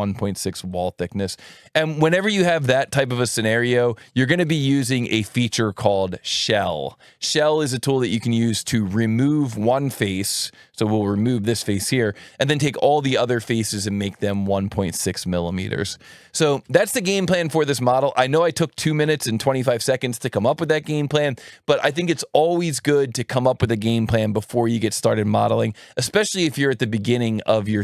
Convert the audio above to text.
1.6 wall thickness. And whenever you have that type of a scenario, you're going to be using a feature called shell. Shell is a tool that you can use to remove one face. So we'll remove this face here and then take all the other faces and make them 1.6 millimeters. So that's the game plan for this model. I know I took 2 minutes and 25 seconds to come up with that game plan, but I think it's always good to come up with a game plan before you get started modeling, especially if you're at the beginning of your